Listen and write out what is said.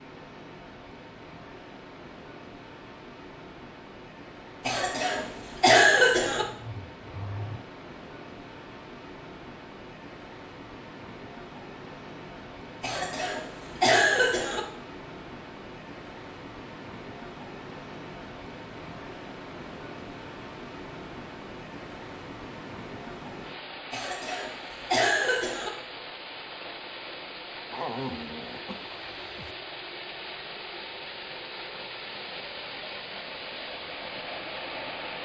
(no speech)